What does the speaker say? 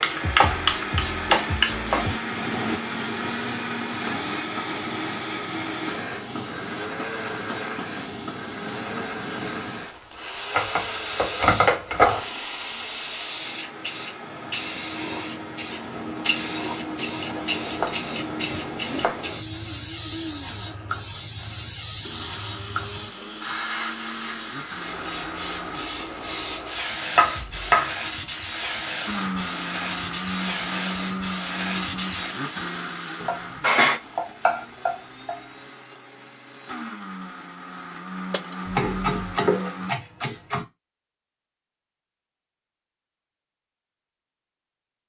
(no speech)